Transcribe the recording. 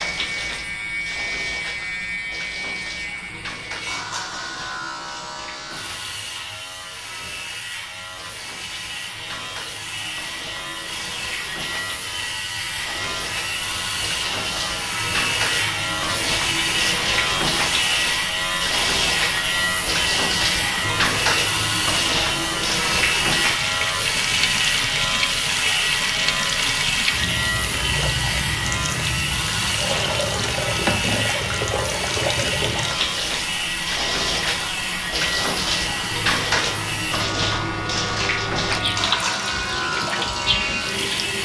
(no speech)